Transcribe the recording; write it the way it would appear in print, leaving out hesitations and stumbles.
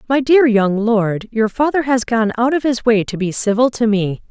My dear young lord, your father has gone out of his way to be civil to me.